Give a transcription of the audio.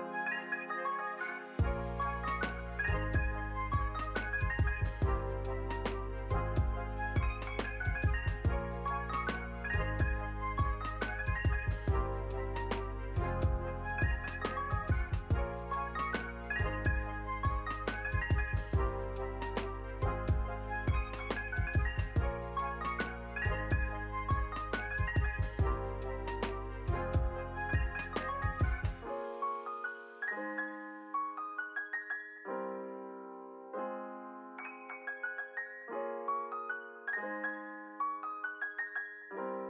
(no speech)